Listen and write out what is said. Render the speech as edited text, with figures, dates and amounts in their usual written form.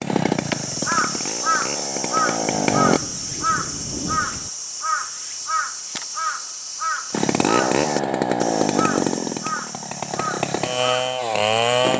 (no speech)